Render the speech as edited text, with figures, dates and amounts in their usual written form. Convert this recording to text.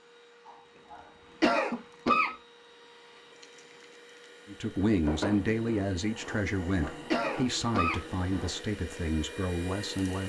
He took wings, and daily as each treasure went, he sighed to find the state of things grow less and less.